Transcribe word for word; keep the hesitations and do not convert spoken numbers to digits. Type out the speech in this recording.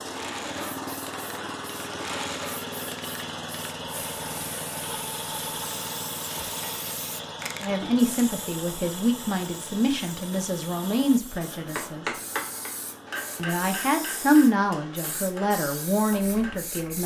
I have any sympathy with his weak-minded submission to Missus Romaine's prejudices. But I had some knowledge of her letter warning Winterfield